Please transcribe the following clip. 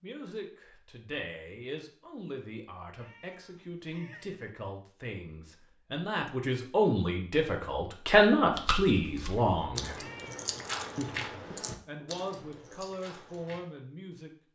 Music today is only the art of executing difficult things, and that which is only difficult cannot please long. And was with color, form, and music